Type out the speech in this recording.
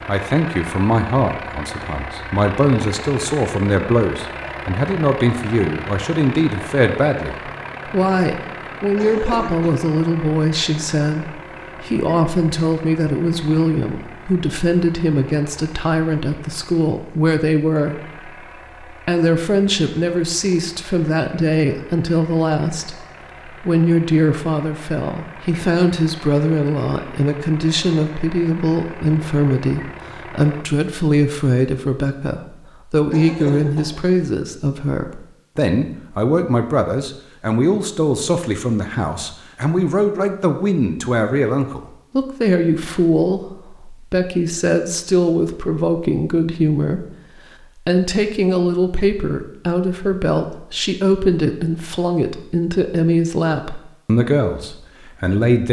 "I thank you from my heart," answered Hans. "My bones are still sore from their blows, and had it not been for you, I should indeed have fared badly." "Why, when your papa was a little boy," she said, "he often told me that it was William who defended him against a tyrant at the school where they were, and their friendship never ceased from that day until the last. When your dear father fell, he found his brother-in-law in a condition of pitiable infirmity and dreadfully afraid of Rebecca, though eager in his praises of her. Then I woke my brothers, and we all stole softly from the house, and we rode like the wind to our real uncle." "Look there, you fool," Becky said, still with provoking good humor, and taking a little paper out of her belt, she opened it and flung it into Emmy's lap. "The girls, and laid